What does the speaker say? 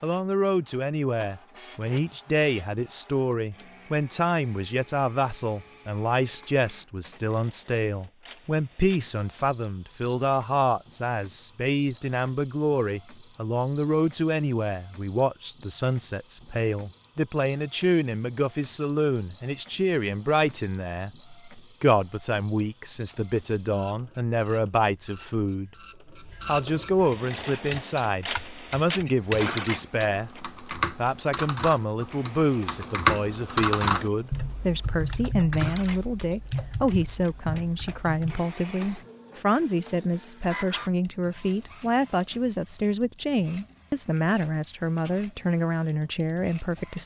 along the road to anywhere, when each day had its story, when time was yet our vassal, and life's jest was still unstale, when peace unfathomed filled our hearts as, bathed in amber glory, along the road to anywhere we watched the sunsets pale. They're playing a tune in McGuffey's saloon, and it's cheery and bright in there. God, but I'm weak since the bitter dawn, and never a bite of food. I'll just go over and slip inside. I mustn't give way to despair. Perhaps I can bum a little booze if the boys are feeling good. There's Percy and Van and little Dick. Oh, he's so cunning, she cried impulsively. Phronsie, said Mrs. Pepper, springing to her feet. Why, I thought she was upstairs with Jane. What's the matter? Asked her mother, turning around in her chair in perfect